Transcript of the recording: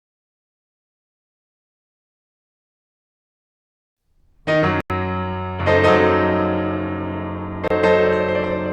(no speech)